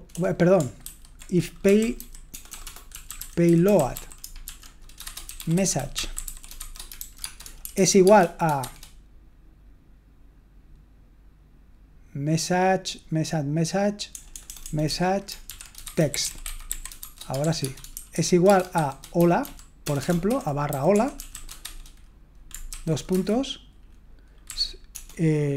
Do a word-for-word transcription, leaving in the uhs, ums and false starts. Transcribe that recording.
perdón, if pay, payload message es igual a message, message, message, message, text. Ahora sí, es igual a hola, por ejemplo, a barra hola, dos puntos, eh,